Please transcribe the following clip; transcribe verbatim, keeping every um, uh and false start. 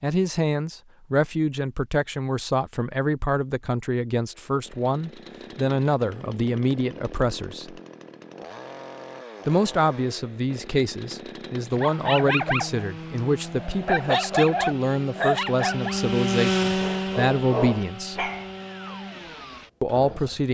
At his hands, refuge and protection were sought from every part of the country against first one, then another of the immediate oppressors. The most obvious of these cases is the one already considered, in which the people have still to learn the first lesson of civilization, that of obedience. All proceeding